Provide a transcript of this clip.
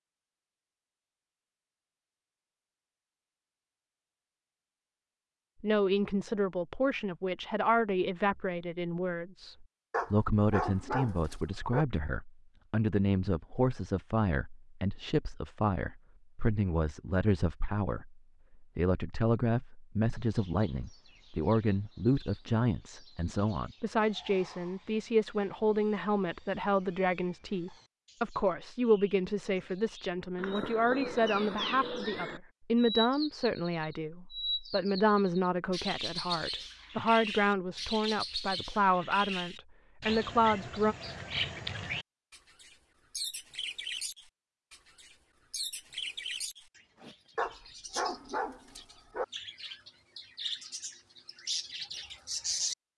no inconsiderable portion of which had already evaporated in words. Locomotives and steamboats were described to her, under the names of horses of fire and ships of fire. Printing was letters of power, the electric telegraph, messages of lightning, the organ, lute of giants, and so on. Besides Jason, Theseus went holding the helmet that held the dragon's teeth. Of course, you will begin to say for this gentleman what you already said on the behalf of the other. In Madame, certainly I do. But Madame is not a coquette at heart. The hard ground was torn up by the plough of adamant, and the clods groaned.